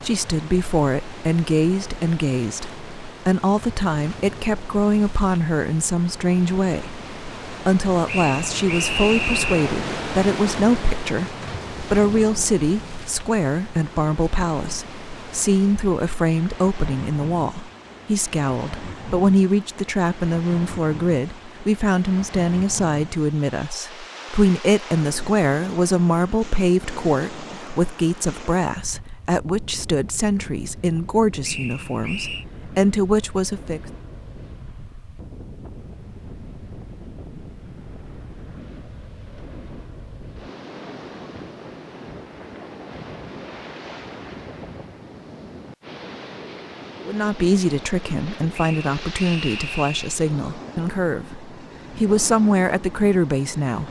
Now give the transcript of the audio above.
She stood before it and gazed, and all the time it kept growing upon her in some strange way, until at last she was fully persuaded that it was no picture, but a real city, square, and marble palace, seen through a framed opening in the wall. He scowled, but when he reached the trap in the room floor grid, we found him standing aside to admit us. Between it and the square was a marble-paved court with gates of brass, at which stood sentries in gorgeous uniforms, and to which was affixed It would not be easy to trick him and find an opportunity to flash a signal and curve. He was somewhere at the crater base now,